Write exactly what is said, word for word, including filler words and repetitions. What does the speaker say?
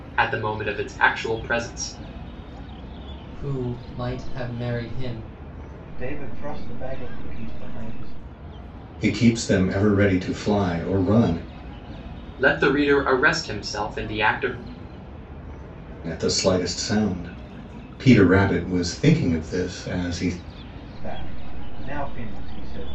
at the moment of its actual presence. Who might have married him? David thrust the bag of cookies behind his. He keeps them ever ready to fly or run. Let the reader arrest himself in the act of... At the slightest sound. Peter Rabbit was thinking of this as he... Back. Now, Phoenix, he said.